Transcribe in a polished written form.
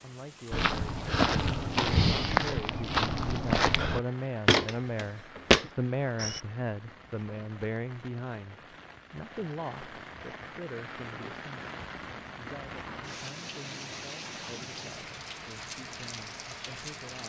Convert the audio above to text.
Unlike the others, it was not Harry who came to the nest, but a man and a mare, the mare at the head, the man bearing behind. Nothing loth, but the fitter from the assembly, desired at the same time to bring themselves over the cow, or stoop down and take it off